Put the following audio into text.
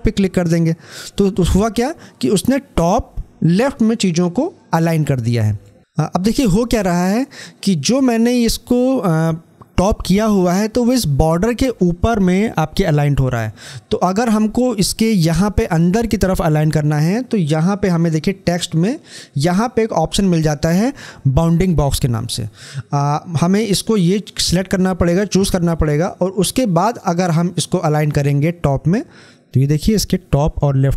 पे क्लिक कर देंगे तो हुआ क्या कि उसने टॉप लेफ्ट में चीज़ों को अलाइन कर दिया है। अब देखिए हो क्या रहा है कि जो मैंने इसको टॉप किया हुआ है तो वो इस बॉर्डर के ऊपर में आपके अलाइंड हो रहा है। तो अगर हमको इसके यहाँ पे अंदर की तरफ अलाइन करना है तो यहाँ पे हमें देखिए टेक्स्ट में यहाँ पे एक ऑप्शन मिल जाता है बाउंडिंग बॉक्स के नाम से। हमें इसको ये सिलेक्ट करना पड़ेगा, चूज़ करना पड़ेगा और उसके बाद अगर हम इसको अलाइन करेंगे टॉप में तो ये देखिए इसके टॉप और लेफ्ट